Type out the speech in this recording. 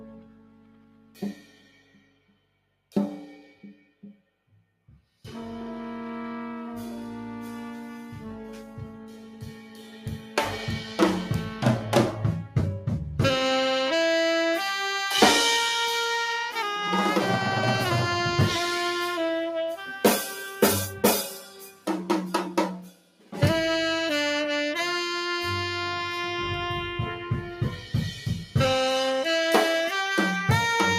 (no speech)